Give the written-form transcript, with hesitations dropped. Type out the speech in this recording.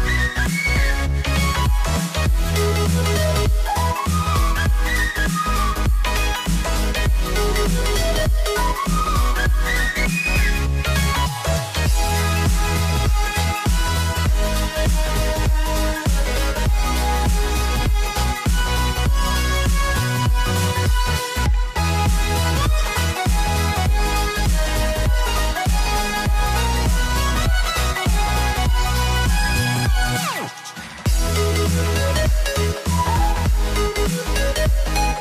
(no speech)